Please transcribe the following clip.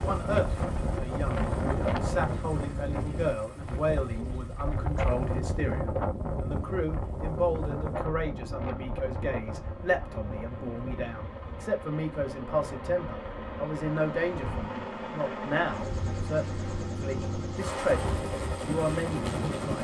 On Earth, a young crew sat holding a little girl and wailing with uncontrolled hysteria, and the crew, emboldened and courageous under Miko's gaze, leapt on me and bore me down. Except for Miko's impulsive temper, I was in no danger from him. Not now, certainly. This treasure, you are many times